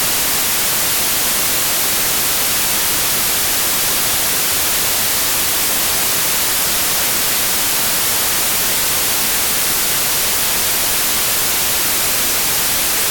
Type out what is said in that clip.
(no speech)